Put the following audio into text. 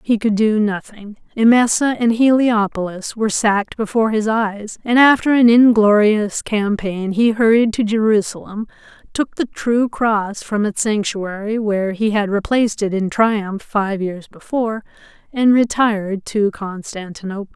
He could do nothing. Emesa and Heliopolis were sacked before his eyes, and after an inglorious campaign he hurried to Jerusalem, took the true cross from its sanctuary where he had replaced it in triumph 5 years before, and retired to Constantinople.